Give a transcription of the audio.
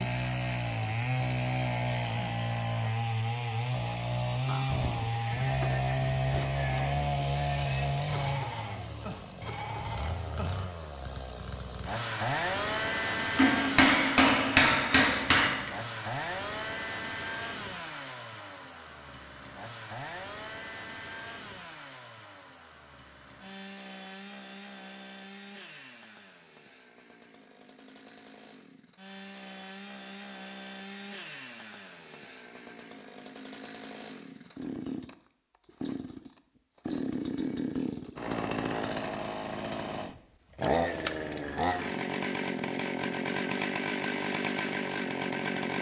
(no speech)